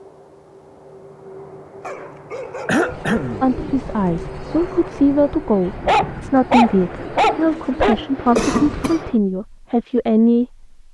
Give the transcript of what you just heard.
Under his eyes, Sun could see where to go. It's not needed. No compression processes continue. Have you any